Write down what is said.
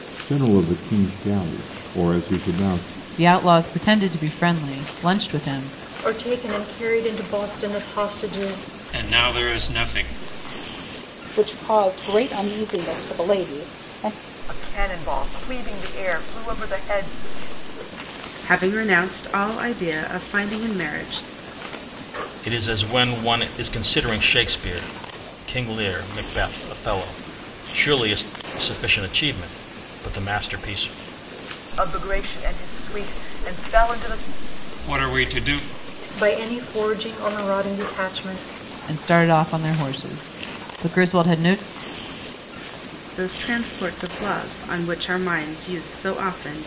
General of the King's galleys, or as he was announced. The outlaws pretended to be friendly, lunched with him. Or taken and carried into Boston as hostages. And now there is nothing. Which caused great uneasiness to the ladies. A cannonball cleaving the air flew over their heads. Having renounced all idea of finding in marriage. It is as when one is considering Shakespeare, King Lear, Macbeth, Othello. Surely a sufficient achievement, but the masterpiece of Bagratión and his suite, and fell into the... What are we to do? By any foraging or marauding detachment. And started off on their horses. But Griswold had no... Those transports of love on which our minds used so often